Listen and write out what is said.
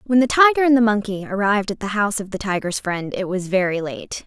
When the tiger and the monkey arrived at the house of the tiger's friend, it was very late.